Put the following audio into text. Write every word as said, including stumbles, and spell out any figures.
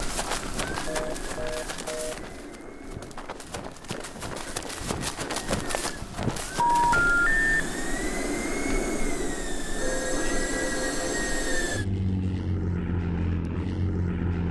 (no speech)